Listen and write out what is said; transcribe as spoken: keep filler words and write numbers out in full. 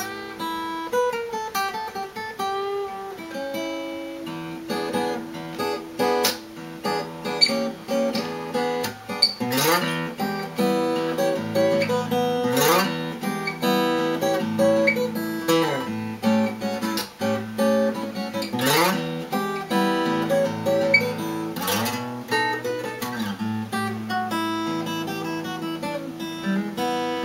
(no speech)